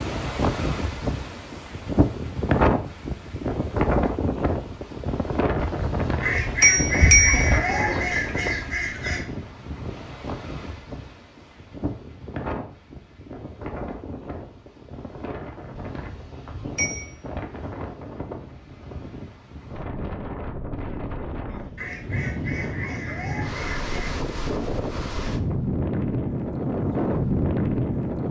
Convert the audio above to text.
(no speech)